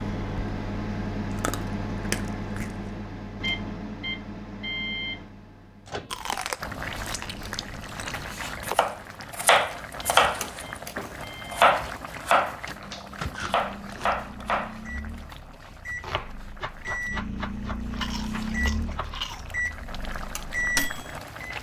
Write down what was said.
(no speech)